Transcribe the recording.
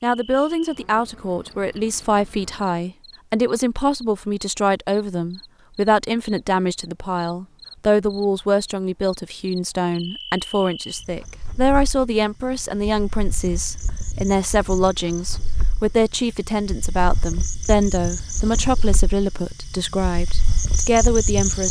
Now the buildings of the outer court were at least 5 feet high, and it was impossible for me to stride over them without infinite damage to the pile, though the walls were strongly built of hewn stone and 4 inches thick. There I saw the Empress and the young princes in their several lodgings, with their chief attendants about them. Zendo, the metropolis of Lilliput, described, together with the Emperor's